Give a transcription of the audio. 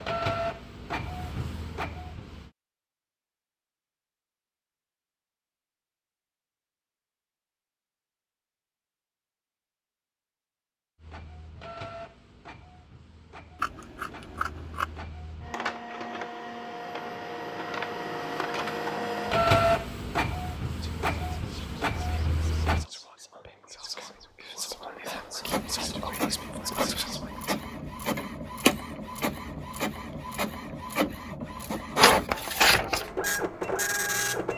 (no speech)